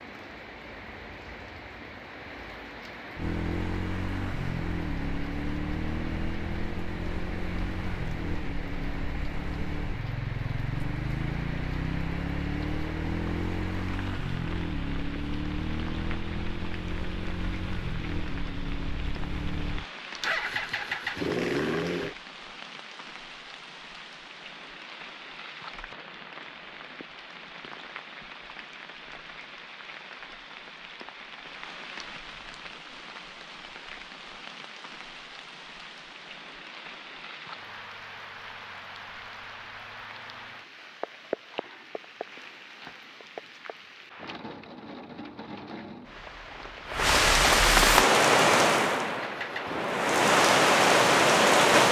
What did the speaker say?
(no speech)